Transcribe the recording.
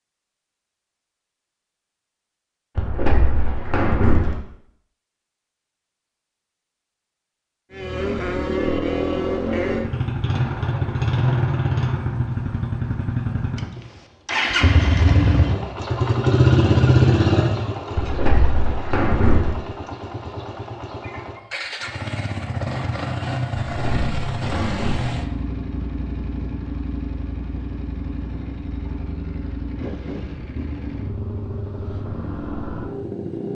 (no speech)